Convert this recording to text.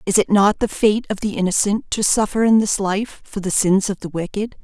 Is it not the fate of the innocent to suffer in this life for the sins of the wicked?